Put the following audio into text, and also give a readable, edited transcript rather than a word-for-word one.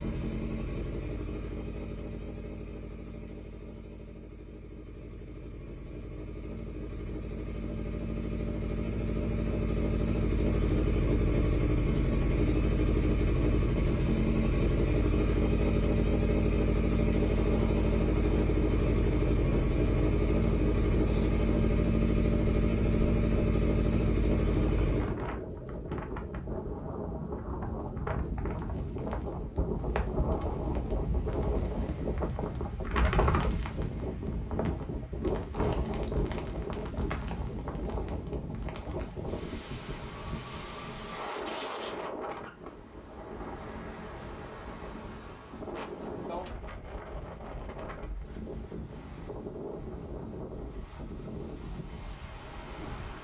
(no speech)